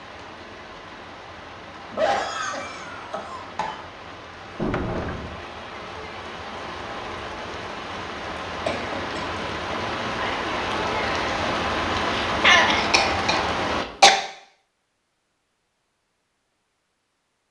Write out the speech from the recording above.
(no speech)